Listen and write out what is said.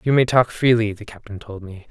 You may talk freely, the captain told me.